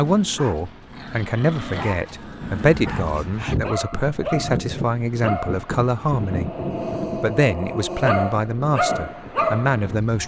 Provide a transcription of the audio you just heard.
I once saw, and can never forget, a bedded garden that was a perfectly satisfying example of colour harmony. But then it was planned by the master, a man of the most